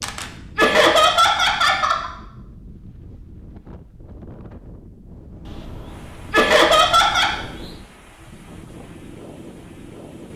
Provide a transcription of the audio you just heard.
(no speech)